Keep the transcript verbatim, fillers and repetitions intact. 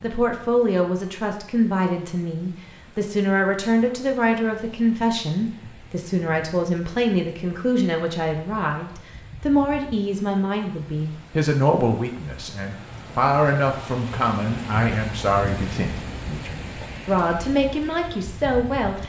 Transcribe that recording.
The portfolio was a trust confided to me. The sooner I returned it to the writer of the confession, the sooner I told him plainly the conclusion at which I had arrived, the more at ease my mind would be. 'Tis a noble weakness, and far enough from common, I am sorry to think. Rod, to make him like you so well,